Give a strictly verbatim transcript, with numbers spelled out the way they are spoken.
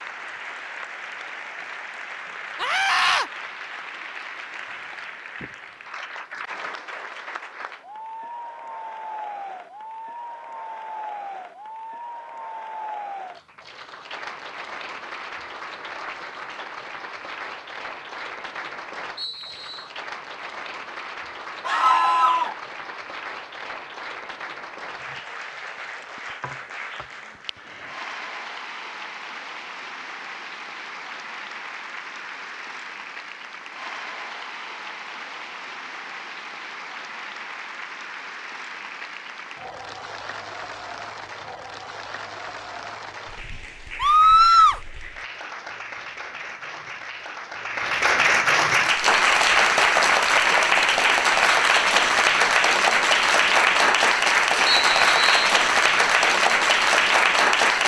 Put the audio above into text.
Ah!